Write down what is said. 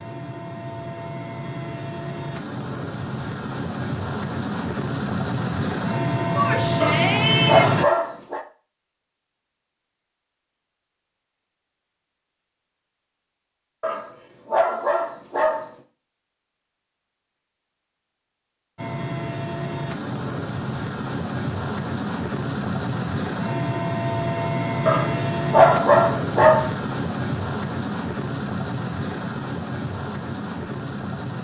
(no speech)